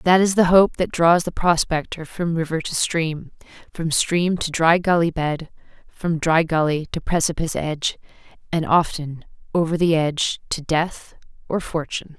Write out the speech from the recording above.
That is the hope that draws the prospector from river to stream to dry gully bed, from dry gully to precipice edge, and often over the edge to death or fortune.